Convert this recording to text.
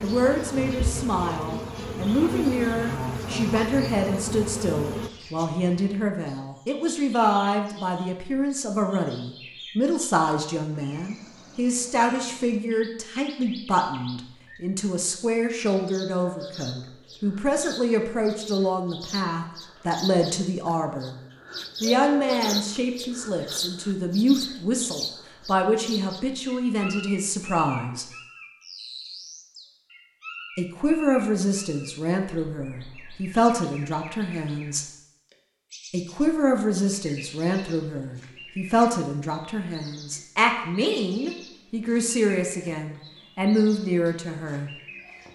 Words made her smile, and moving nearer, she bent her head and stood still while he undid her veil. It was revived by the appearance of a ruddy, middle-sized young man, his stoutish figure tightly buttoned into a square-shouldered overcoat, who presently approached along the path that led to the arbor. The young man shaped his lips into the mute whistle by which he habitually vented his surprise. A quiver of resistance ran through her. He felt it and dropped her hands. A quiver of resistance ran through her. He felt it and dropped her hands. Act mean? He grew serious again and moved nearer to her.